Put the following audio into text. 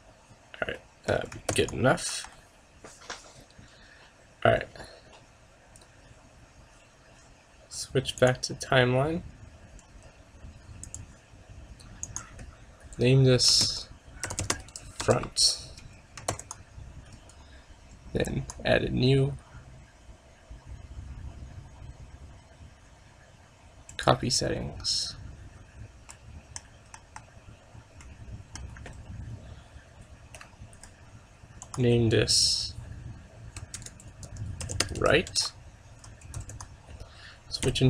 Alright, that'd be good enough. Alright. Switch back to timeline. Name this front. Then add a new. Copy settings. Name this right. Switch into